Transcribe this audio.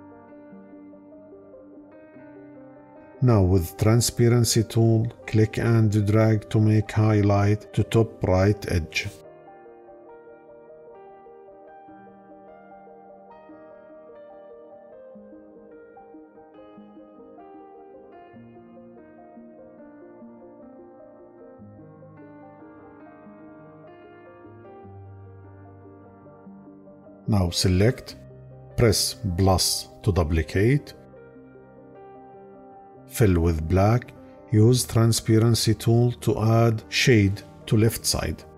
Now with transparency tool, click and drag to make highlight to top right edge. Now select, press plus to duplicate, fill with black, use transparency tool to add shade to left side.